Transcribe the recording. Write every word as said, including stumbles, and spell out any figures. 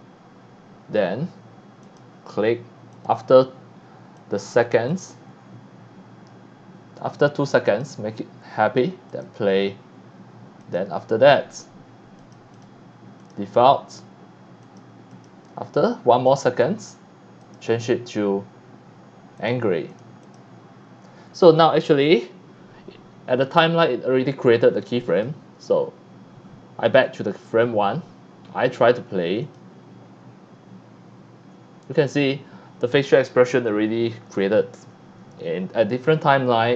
Then click after the seconds. After two seconds, make it happy, then play. Then after that, default. After one more seconds, change it to angry. So now actually, at the timeline, it already created the keyframe. So I back to the frame one. I try to play. You can see the facial expression already created in a different timeline.